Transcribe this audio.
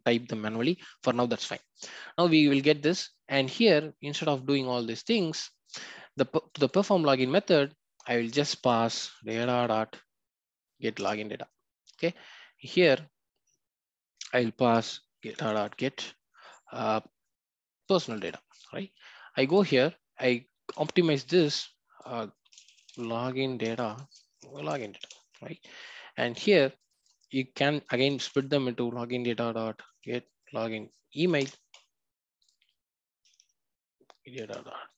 type them manually. For now, that's fine. Now we will get this. And here, instead of doing all these things, the perform login method, I will just pass data.get login data. Okay. Here, I'll pass data.get personal data, right? I go here, I optimize this login data, right? And here you can again split them into login data.get login email,